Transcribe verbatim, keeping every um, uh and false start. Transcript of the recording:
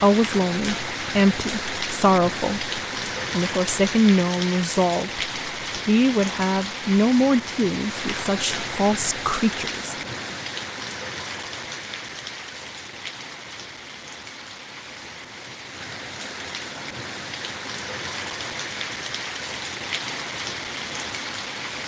I was lonely, empty, sorrowful, and the Forsaken Gnome resolved he would have no more dealings with such false creatures.